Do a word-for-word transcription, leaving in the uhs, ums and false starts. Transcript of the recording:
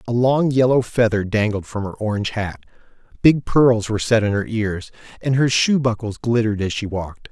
A long yellow feather dangled from her orange hat. Big pearls were set in her ears, and her shoe buckles glittered as she walked.